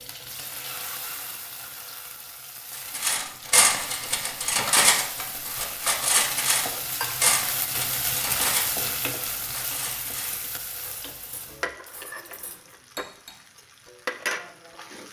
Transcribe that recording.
(no speech)